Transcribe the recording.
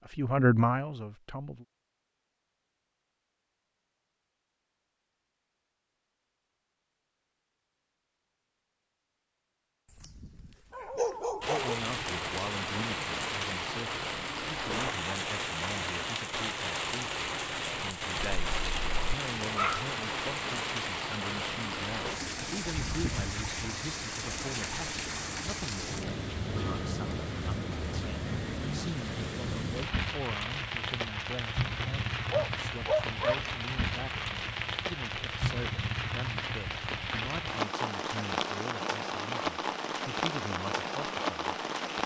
a few hundred miles of tumbled. Even the group I lead to existence of a former passion, nothing more. Remarked Sullivan, fumbling with his gun. He seemed to have got a broken forearm, was getting grouse in camp, swept from both knee and back. He did not keep sober, done his best. He might have made some return for all that lesser injury. He treated him like a foster child.